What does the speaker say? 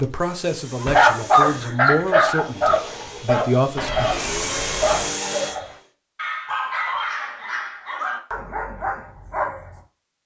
The process of election affords a moral certainty that the office